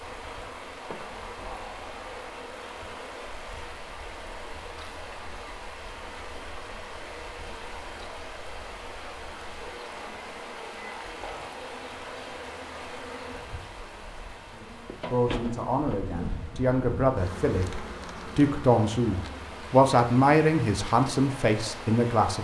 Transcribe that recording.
Brought into honour again, the younger brother, Philip, Duc d'Anjou, was admiring his handsome face in the glass of